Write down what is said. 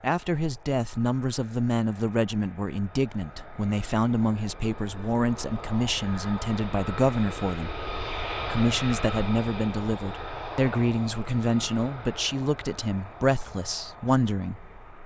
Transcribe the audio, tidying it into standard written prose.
After his death, numbers of the men of the regiment were indignant when they found among his papers warrants and commissions intended by the governor for them, commissions that had never been delivered. Their greetings were conventional, but she looked at him, breathless, wondering.